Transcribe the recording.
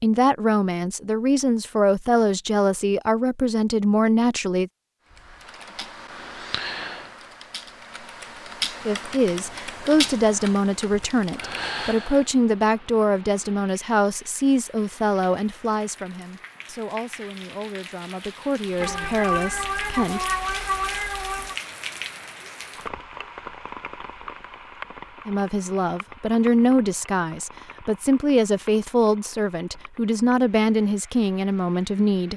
In that romance, the reasons for Othello's jealousy are represented more naturally. If his goes to Desdemona to return it, but approaching the back door of Desdemona's house, sees Othello and flies from him. So also in the older drama, the courtiers, Perillus, Kent, him of his love, but under no disguise, but simply as a faithful old servant who does not abandon his king in a moment of need.